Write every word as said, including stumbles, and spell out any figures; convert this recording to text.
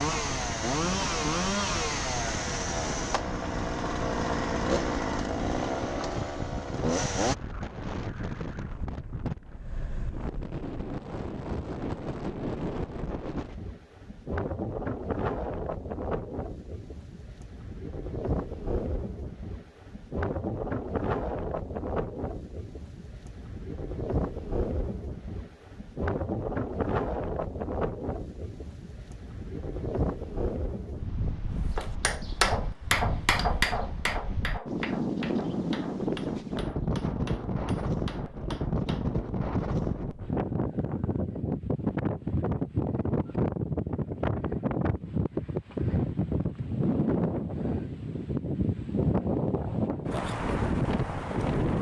(no speech)